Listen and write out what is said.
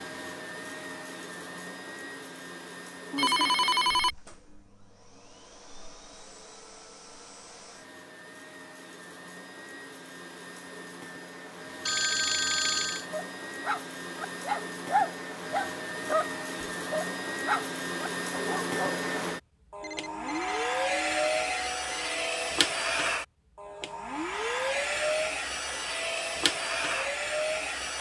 (no speech)